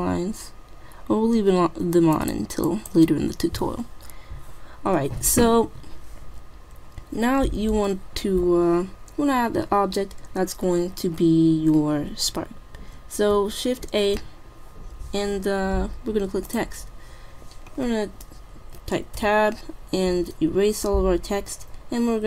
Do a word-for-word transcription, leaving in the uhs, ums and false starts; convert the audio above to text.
lines. We'll leave them on until later in the tutorial. Alright, so now you want to uh, you want to add the object that's going to be your spark. So Shift A, and uh, we're going to click text. We're going to type tab and erase all of our text, and we're going